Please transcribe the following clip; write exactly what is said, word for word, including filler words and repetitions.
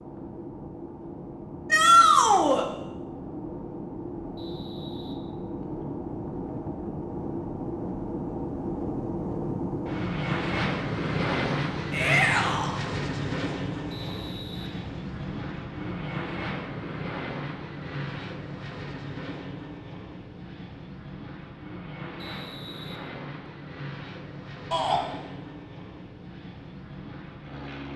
(no speech)